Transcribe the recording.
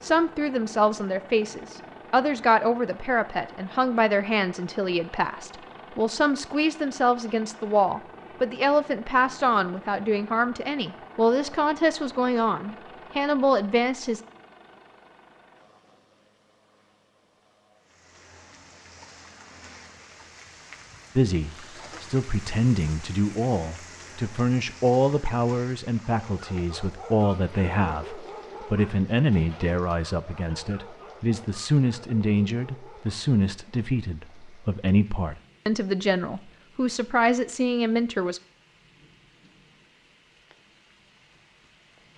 Some threw themselves on their faces. Others got over the parapet and hung by their hands until he had passed, while some squeezed themselves against the wall. But the elephant passed on without doing harm to any. While this contest was going on, Hannibal advanced his busy, still pretending to do all, to furnish all the powers and faculties with all that they have. But if an enemy dare rise up against it, it is the soonest endangered, the soonest defeated, of any part. Of the general, who was surprised at seeing Amyntar was